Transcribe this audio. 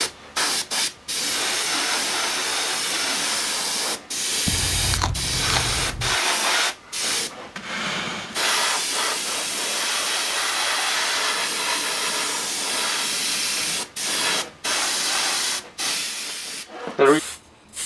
The